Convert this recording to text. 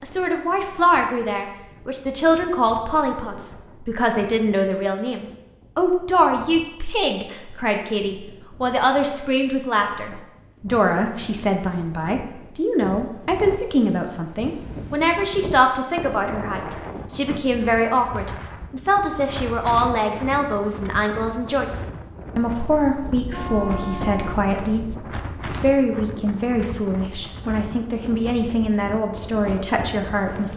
A sort of white flower grew there, which the children called pollypots, because they didn't know the real name. "Oh, Dora, you pig!" cried Katy, while the others screamed with laughter. "Dora," she said by and by, "do you know, I've been thinking about something." Whenever she stopped to think about her height, she became very awkward, and felt as if she were all legs and elbows and angles and joints. "I'm a poor, weak fool," he said quietly. "Very weak and very foolish, when I think there can be anything in that old story to touch your heart, Mrs.